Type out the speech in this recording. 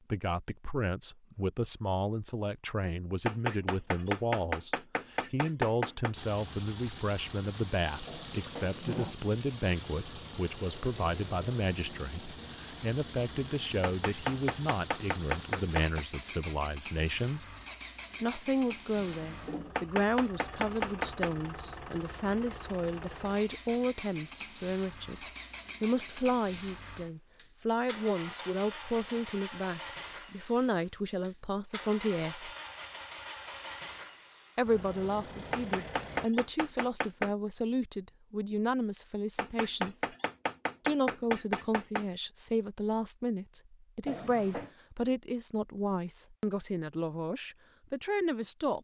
The Gothic prince, with a small and select train, was admitted within the walls. He indulged himself in the refreshment of the bath, accepted a splendid banquet, which was provided by the magistrate, and affected to show that he was not ignorant of the manners of civilized nations. Nothing would grow there. The ground was covered with stones, and the sandy soil defied all attempts to enrich it. "We must fly," he exclaimed, "fly at once, without pausing to look back. Before night we shall have passed the frontier." Everybody laughed as he did, and the two philosophers were saluted with unanimous felicitations. Do not go to the concierge save at the last minute. It is brave, but it is not wise. Got in at La Roche. The train never stopped.